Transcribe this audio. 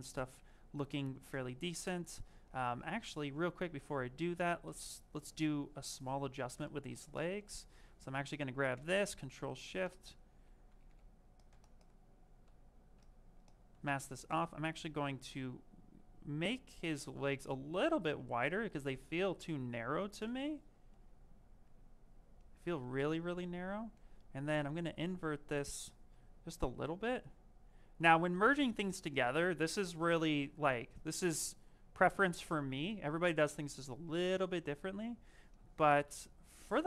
stuff looking fairly decent. Actually, real quick before I do that, let's do a small adjustment with these legs. So I'm actually going to grab this, Control-Shift, mask this off. I'm actually going to make his legs a little bit wider because they feel too narrow to me. They feel really, really narrow. And then I'm going to invert this just a little bit. Now, when merging things together, this is really this is preference for me. Everybody does things just a little bit differently. But